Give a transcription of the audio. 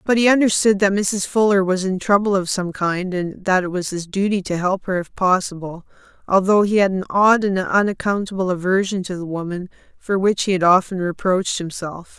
But he understood that Mrs. Fuller was in trouble of some kind, and that it was his duty to help her if possible, although he had an odd and unaccountable aversion to the woman, for which he had often reproached himself.